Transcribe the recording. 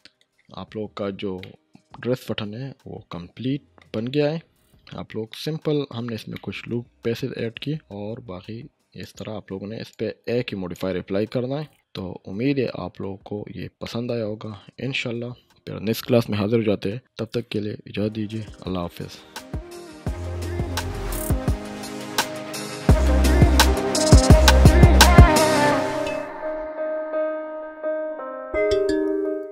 आप लोग का जो ड्रेस बटन है वो कंप्लीट बन गया है। आप लोग सिंपल हमने इसमें कुछ लूप पैसेज ऐड किए और बाकी इस तरह आप लोगों ने इस पर एक ही मॉडिफायर अप्लाई करना है। तो उम्मीद है आप लोगों को ये पसंद आया होगा। इंशाल्लाह फिर नेक्स्ट क्लास में हाजिर हो जाते हैं, तब तक के लिए इजाज़त दीजिए। अल्लाह हाफिज़।